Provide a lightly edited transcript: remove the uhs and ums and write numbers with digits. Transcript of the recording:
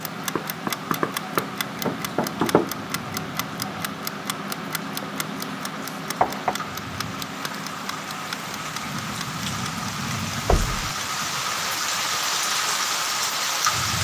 (no speech)